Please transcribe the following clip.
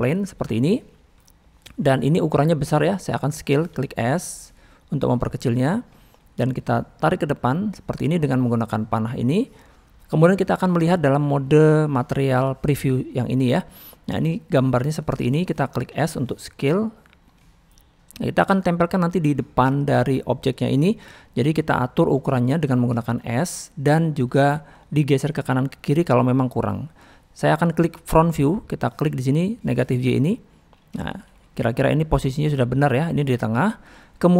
plane seperti ini. Dan ini ukurannya besar ya, saya akan scale, klik S untuk memperkecilnya. Dan kita tarik ke depan seperti ini dengan menggunakan panah ini. Kemudian kita akan melihat dalam mode material preview yang ini ya. Nah ini gambarnya seperti ini, kita klik S untuk scale. Kita akan tempelkan nanti di depan dari objeknya ini. Jadi kita atur ukurannya dengan menggunakan S dan juga digeser ke kanan ke kiri kalau memang kurang. Saya akan klik front view, kita klik di sini negatif Y ini. Nah, kira-kira ini posisinya sudah benar ya, ini di tengah. Kemudian